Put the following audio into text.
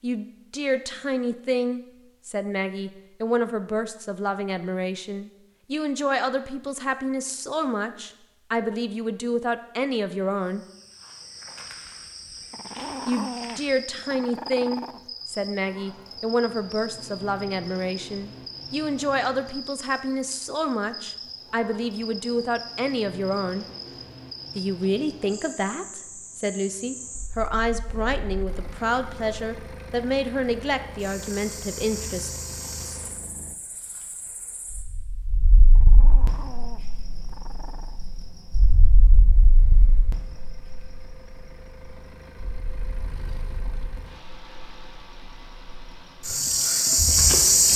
"You dear tiny thing," said Maggie, in one of her bursts of loving admiration. "You enjoy other people's happiness so much. I believe you would do without any of your own." "You dear tiny thing," said Maggie, in one of her bursts of loving admiration. "You enjoy other people's happiness so much. I believe you would do without any of your own." "Do you really think of that?" said Lucy, her eyes brightening with a proud pleasure that made her neglect the argumentative interest.